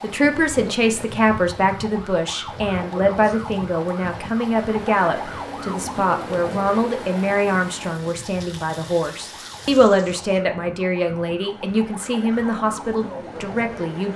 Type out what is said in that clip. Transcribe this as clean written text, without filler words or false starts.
The troopers had chased the cappers back to the bush and, led by the Fingo, were now coming up at a gallop to the spot where Ronald and Mary Armstrong were standing by the horse. "He will understand it, my dear young lady, and you can see him in the hospital directly you